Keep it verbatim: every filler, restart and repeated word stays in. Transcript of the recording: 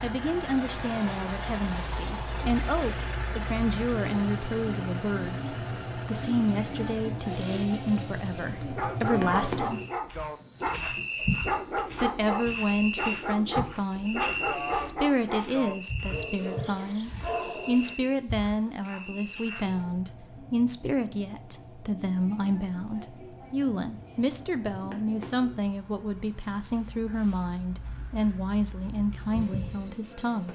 I begin to understand now what heaven must be. And oh, the grandeur and repose of the birds, the same yesterday, today, and forever, everlasting. But ever when true friendship binds, spirit it is that spirit finds. In spirit then our bliss we found, in spirit yet to them I'm bound. Yulin. Mister Bell knew something of what would be passing through her mind, and wisely and kindly held his tongue.